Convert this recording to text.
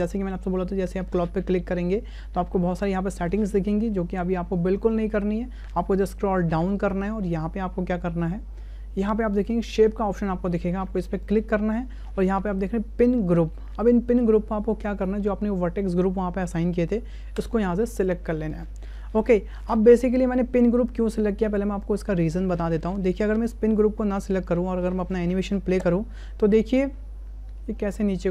जैसे कि मैंने आपसे बोला था, जैसे आप क्लॉथ पे क्लिक करेंगे तो आपको बहुत सारी यहाँ पे सेटिंग्स दिखेंगी, जो कि अभी आपको बिल्कुल नहीं करनी है। आपको जस्ट स्क्रॉल डाउन करना है और यहाँ पे आपको क्या करना है, यहाँ पे आप देखेंगे शेप का ऑप्शन आपको दिखेगा, आपको इस पर क्लिक करना है और यहाँ पे आप देख रहे हैं पिन ग्रुप। अब इन पिन ग्रुप को आपको क्या करना है, जो आपने वर्टेक्स ग्रुप वहाँ पे असाइन किए थे उसको यहाँ से सिलेक्ट कर लेना है। ओके, अब बेसिकली मैंने पिन ग्रुप क्यों सिलेक्ट किया, पहले मैं आपको इसका रीज़न बता देता हूँ। देखिए, अगर मैं इस पिन ग्रुप को ना सिलेक्ट करूँ और अगर मैं अपना एनिमेशन प्ले करूँ तो देखिए ये कैसे नीचे